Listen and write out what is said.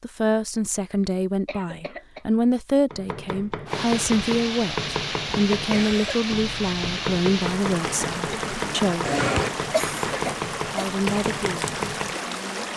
The first and second day went by, and when the third day came, Hyacinthia wept and became a little blue flower growing by the roadside, choked, held in by the dew.